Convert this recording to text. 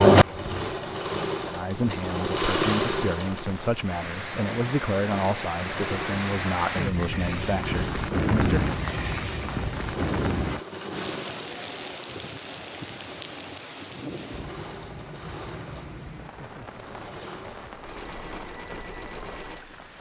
Eyes and hands of persons experienced in such matters, and it was declared on all sides that the thing was not of English manufacture. Mr.